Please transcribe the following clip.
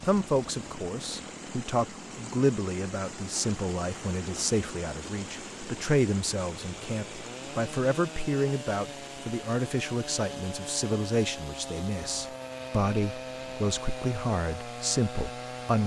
Some folks, of course, who talk glibly about the simple life when it is safely out of reach, betray themselves in camp by forever peering about for the artificial excitements of civilization which they miss. Body grows quickly hard, simple,